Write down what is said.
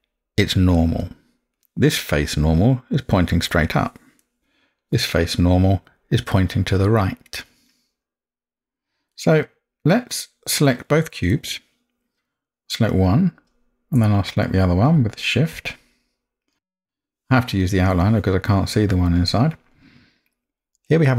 it's normal. This face normal is pointing straight up. This face normal is pointing to the right. So let's select both cubes. Select one, and then I'll select the other one with Shift. I have to use the outliner because I can't see the one inside. Here we have